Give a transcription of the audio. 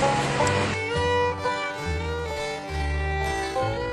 (no speech)